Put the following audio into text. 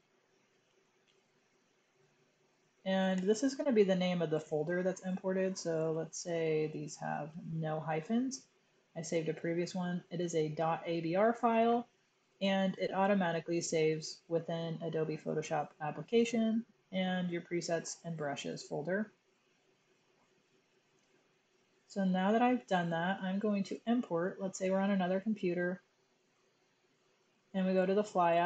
And this is going to be the name of the folder that's imported. So let's say these have no hyphens. I saved a previous one. It is a .abr file, and it automatically saves within Adobe Photoshop application and your presets and brushes folder. So now that I've done that, I'm going to import. Let's say we're on another computer and we go to the flyout.